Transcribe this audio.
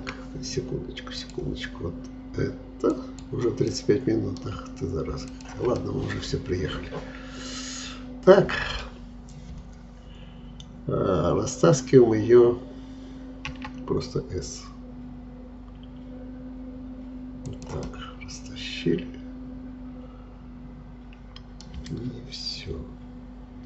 Секундочку. Вот это уже 35 минут. Ах ты, зараза. Ладно, мы уже все приехали. Так. Растаскиваем ее просто S. Вот так. Растащили. И все.